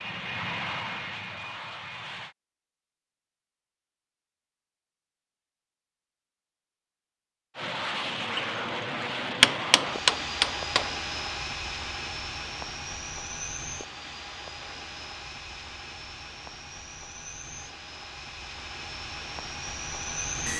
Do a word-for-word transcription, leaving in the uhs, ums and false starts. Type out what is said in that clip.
(no speech)